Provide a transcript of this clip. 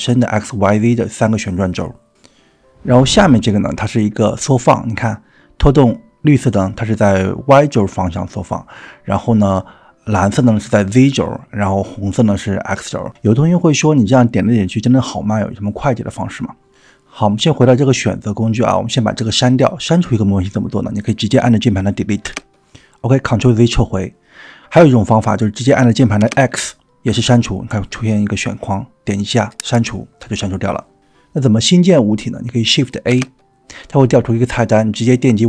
深的 XYZ 的3个旋转轴。然后下面这个呢，它是一个缩放，你看拖动绿色灯它是在 Y 轴方向缩放，然后呢蓝色呢是在 Z 轴，然后红色呢是 X 轴。有同学会说你这样点来点去真的好慢，有什么快捷的方式吗？好，我们先回到这个选择工具啊，我们先把这个删掉，删除一个模型怎么做呢？你可以直接按着键盘的 Delete。OK，Ctrl Z 撤回。还有一种方法就是直接按着键盘的 X， 也是删除。你看出现一个选框，点一下删除，它就删除掉了。那怎么新建物体呢？你可以 Shift A， 它会调出一个菜单，你直接点击